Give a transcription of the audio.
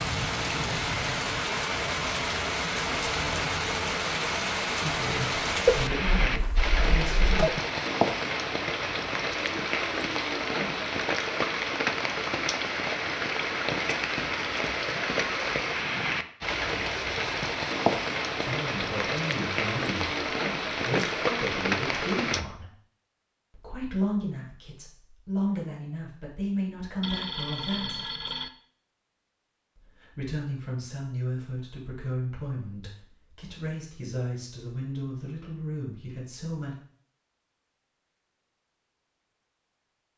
Quite long enough, kids. Longer than enough, but they may not come back for all that. Returning from some new effort to procure employment, Kit raised his eyes to the window of the little room he had so much